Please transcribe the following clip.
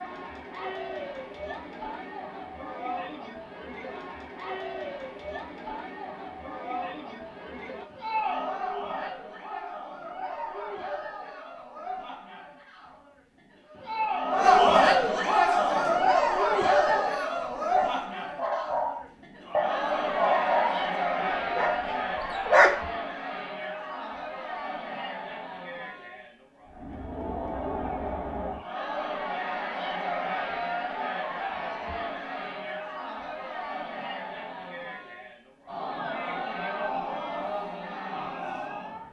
(no speech)